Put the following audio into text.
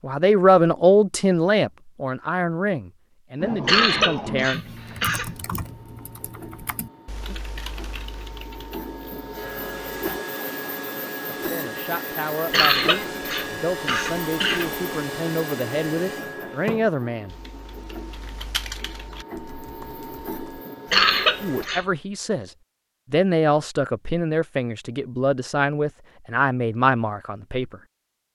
while they rub an old tin lamp or an iron ring, and then the Jews come tearing. A shot tower up by the roof, built in Sunday school superintendent over the head with it, or any other man. Whatever he says. Then they all stuck a pin in their fingers to get blood to sign with, and I made my mark on the paper.